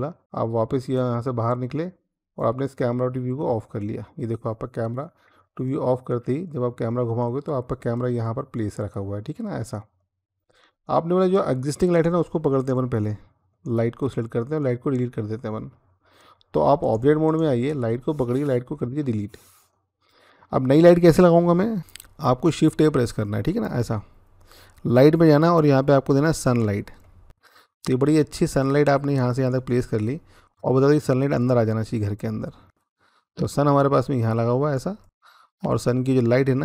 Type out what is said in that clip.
आप वापस यहाँ से बाहर निकले और आपने इस कैमरा टू व्यू को ऑफ कर लिया। ये देखो आपका कैमरा टू व्यू ऑफ करते ही जब आप कैमरा घुमाओगे तो आपका कैमरा यहाँ पर प्लेस रखा हुआ है, ठीक है ना। ऐसा आपने बोला जो एग्जिस्टिंग लाइट है ना उसको पकड़ते हैं अपन, पहले लाइट को सिलेक्ट करते हैं, लाइट को डिलीट कर देते हैं अपन। तो आप ऑब्जेक्ट मोड में आइए, लाइट को पकड़िए, लाइट को कर दीजिए डिलीट। अब नई लाइट कैसे लगाऊंगा मैं, आपको शिफ्ट ए प्रेस करना है, ठीक है ना। ऐसा लाइट में जाना और यहाँ पे आपको देना है सनलाइट। तो ये बड़ी अच्छी सनलाइट आपने यहाँ से यहाँ तक प्लेस कर ली और बता दें सनलाइट अंदर आ जाना चाहिए घर के अंदर। तो सन हमारे पास में यहाँ लगा हुआ है ऐसा, और सन की जो लाइट है ना